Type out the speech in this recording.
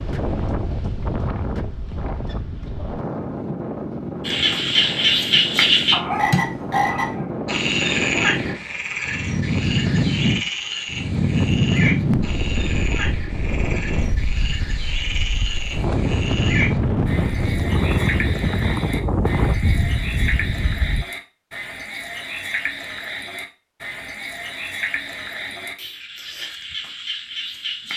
(no speech)